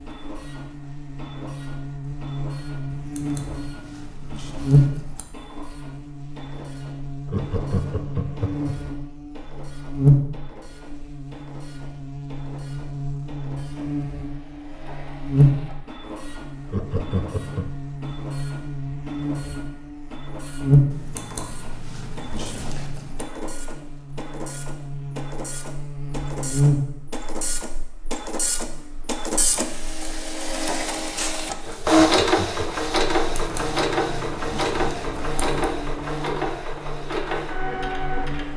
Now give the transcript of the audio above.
(no speech)